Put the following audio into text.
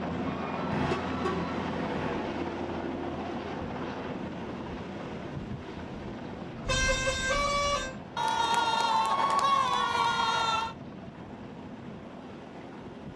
(no speech)